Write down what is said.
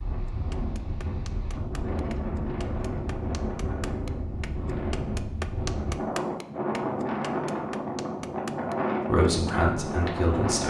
Rosencrantz and Guildenstern.